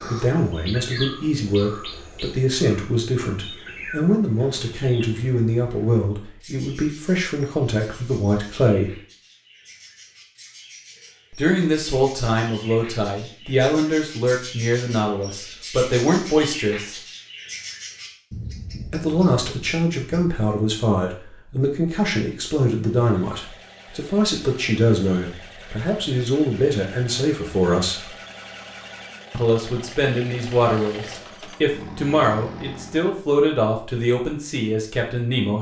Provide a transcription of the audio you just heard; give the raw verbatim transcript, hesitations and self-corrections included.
The downway must have been easy work, but the ascent was different, and when the monster came to view in the upper world, it would be fresh from contact with the white clay. During this whole time of low tide, the islanders lurked near the Nautilus, but they weren't boisterous. At the last, a charge of gunpowder was fired, and the concussion exploded the dynamite. Suffice it that she does know. Perhaps it is all the better and safer for us. Nautilus would spend in these waterways, if tomorrow it still floated off to the open sea as Captain Nemo